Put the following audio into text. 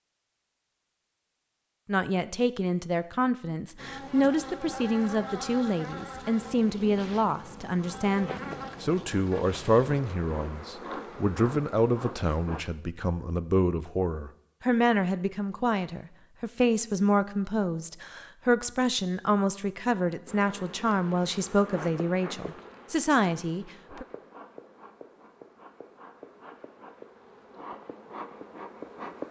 not yet taken into their confidence, noticed the proceedings of the two ladies, and seemed to be at a loss to understand them. So too our starving heroines were driven out of a town which had become an abode of horror. Her manner had become quieter, her face was more composed, her expression almost recovered its natural charm while she spoke of Lady Rachel. Society